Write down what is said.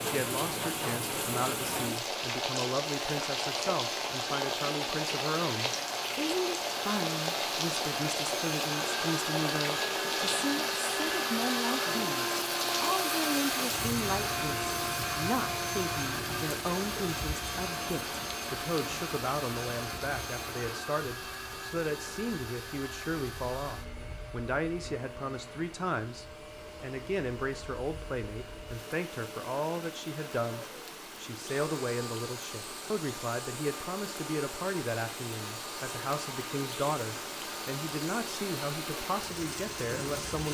She had lost her chance to come out of the sea and become a lovely princess herself and find a charming prince of her own. "Isn't it fun," whispered Mr. Spillikins, Prince Domingo, "to see a set of men like these, all going into a thing like this, not thinking of their own interests a bit?" The toad shook about on the lamb's back after they had started, so that it seemed as if he would surely fall off. When Dionysia had promised 3 times, and again embraced her old playmate, and thanked her for all that she had done, she sailed away in the little ship. Toad replied that he had promised to be at a party that afternoon, at the house of the king's daughter, and he did not see how he could possibly get there unless someone